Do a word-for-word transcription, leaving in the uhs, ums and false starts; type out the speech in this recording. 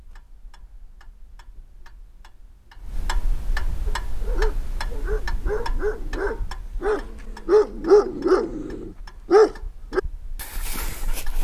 (no speech)